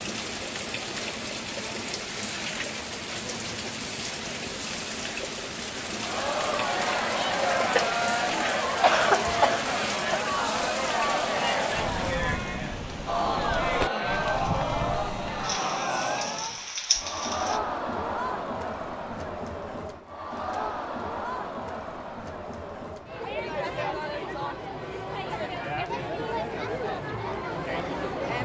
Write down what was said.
(no speech)